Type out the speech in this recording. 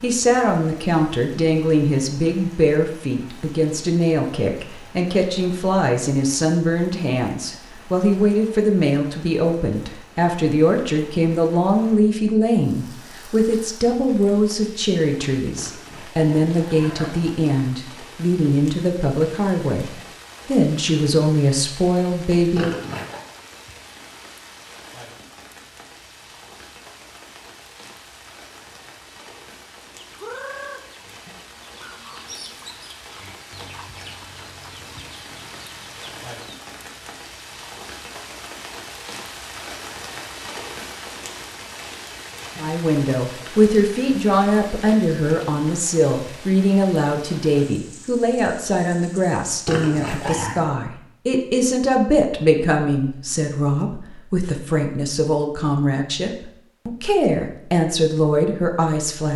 He sat on the counter, dangling his big bare feet against a nail keg and catching flies in his sunburned hands, while he waited for the mail to be opened. After the orchard came the long leafy lane, with its double rows of cherry trees, and then the gate at the end, leading into the public highway. Then she was only a spoiled baby. Window, with her feet drawn up under her on the sill, reading aloud to Davy, who lay outside on the grass, staring up at the sky. "It isn't a bit becoming," said Rob, with the frankness of old comradeship. "Don't care," answered Lloyd, her eyes flashing.